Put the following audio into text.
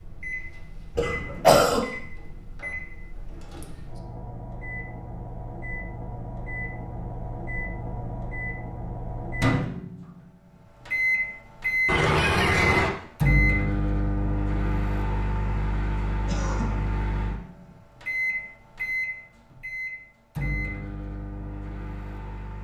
(no speech)